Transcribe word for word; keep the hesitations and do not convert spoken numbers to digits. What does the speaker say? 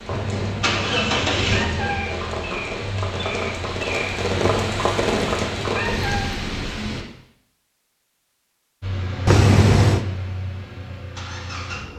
(no speech)